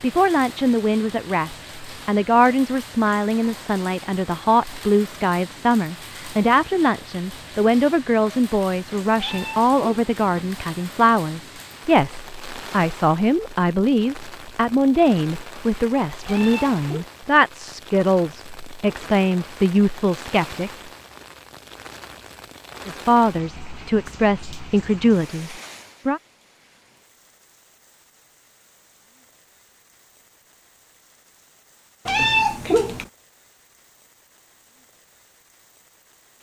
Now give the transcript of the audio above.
Before luncheon the wind was at rest, and the gardens were smiling in the sunlight under the hot blue sky of summer, and after luncheon the Wendover girls and boys were rushing all over the garden cutting flowers. Yes, I saw him, I believe, at Mundane with the rest when we dined. That's Skittles, exclaimed the youthful skeptic, his father's, to express incredulity.